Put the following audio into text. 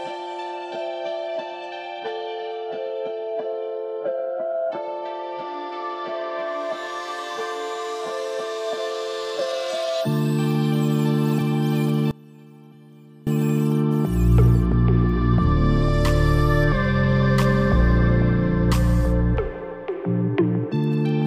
(no speech)